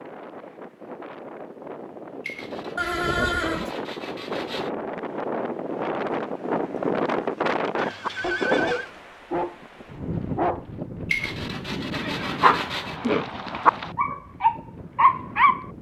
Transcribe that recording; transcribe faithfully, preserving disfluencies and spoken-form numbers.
(no speech)